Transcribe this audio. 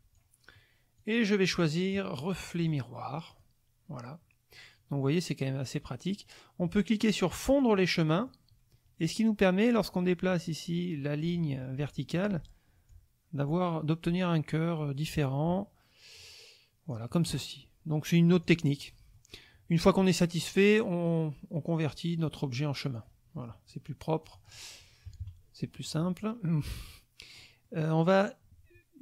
Et je vais choisir reflet miroir. Voilà. Donc vous voyez, c'est quand même assez pratique. On peut cliquer sur fondre les chemins, et ce qui nous permet, lorsqu'on déplace ici la ligne verticale, d'obtenir un cœur différent. Voilà, comme ceci. Donc c'est une autre technique. Une fois qu'on est satisfait, on convertit notre objet en chemin. Voilà, c'est plus propre, c'est plus simple. On va